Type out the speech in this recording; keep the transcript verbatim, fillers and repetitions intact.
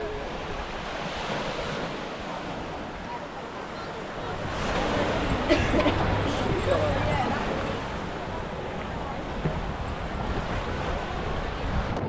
(no speech)